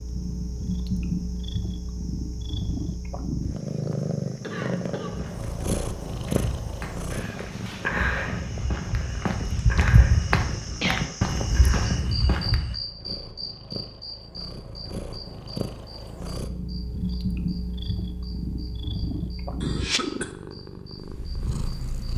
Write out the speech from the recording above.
(no speech)